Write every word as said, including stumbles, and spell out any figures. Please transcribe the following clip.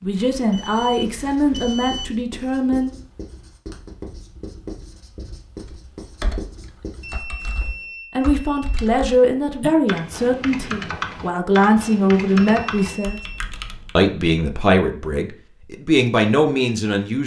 Widget and I examined a map to determine and we found pleasure in that very uncertainty. While glancing over the map, we said, despite being the pirate brig, it being by no means an unusual